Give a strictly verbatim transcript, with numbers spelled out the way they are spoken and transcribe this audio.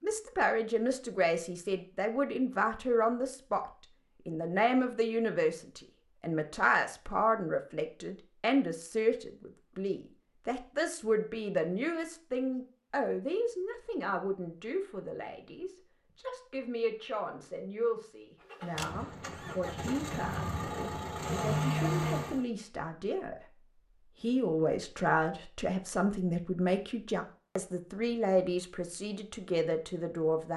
Mister Burridge and Mister Gracie said they would invite her on the spot in the name of the university, and Matthias Pardon reflected and asserted with glee that this would be the newest thing. "Oh, there's nothing I wouldn't do for the ladies. Just give me a chance and you'll see." Now, what he can't do is that you shouldn't have the least idea. He always tried to have something that would make you jump. As the three ladies proceeded together to the door of the